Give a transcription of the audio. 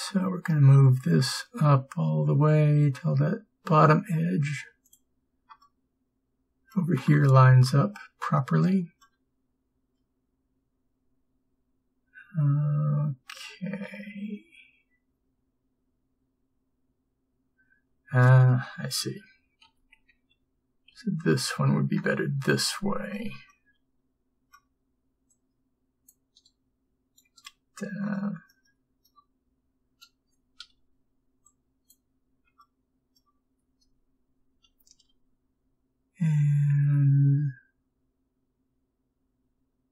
So we're going to move this up all the way till that bottom edge over here lines up properly. Okay. I see. So this one would be better this way. And